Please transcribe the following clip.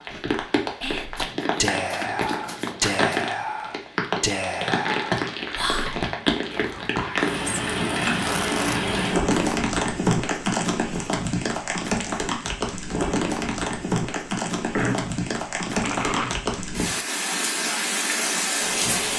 (no speech)